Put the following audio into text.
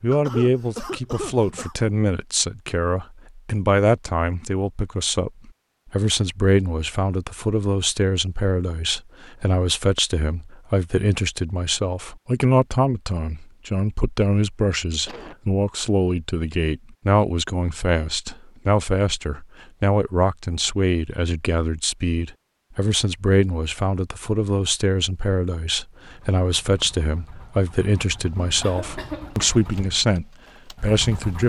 "We ought to be able to keep afloat for 10 minutes," said Kara, "and by that time they will pick us up." Ever since Braden was found at the foot of those stairs in Paradise, and I was fetched to him, I've been interested myself. Like an automaton, John put down his brushes and walked slowly to the gate. Now it was going fast, now faster. Now it rocked and swayed as it gathered speed. Ever since Braden was found at the foot of those stairs in Paradise, and I was fetched to him, I've been interested myself. Sweeping ascent, passing through